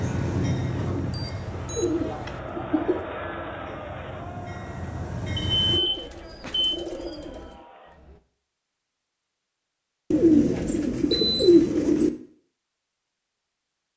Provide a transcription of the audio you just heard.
(no speech)